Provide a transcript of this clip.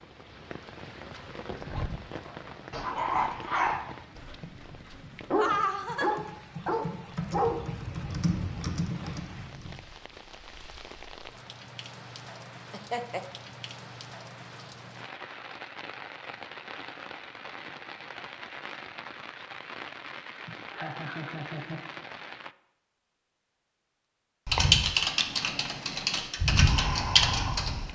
(no speech)